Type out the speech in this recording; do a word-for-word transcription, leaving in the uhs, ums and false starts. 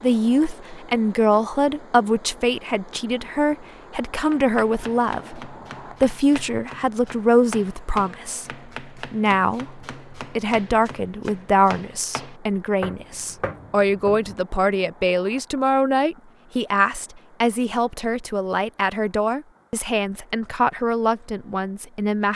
The youth and girlhood of which fate had cheated her had come to her with love. The future had looked rosy with promise. Now, it had darkened with dourness and grayness. "Are you going to the party at Bailey's tomorrow night?" he asked as he helped her to alight at her door. His hands and caught her reluctant ones in a